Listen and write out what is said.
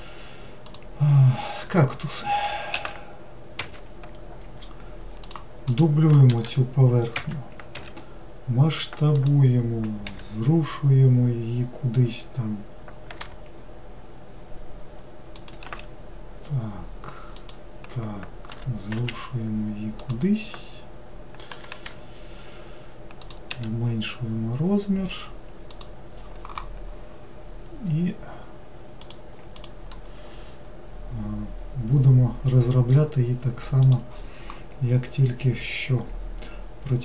Кактуси. Дублюємо цю поверхню. Масштабуємо, зрушуємо її кудись там. Так, зрушуємо її кудись. Зменшуємо розмір. І будемо розробляти її так само, як тільки що.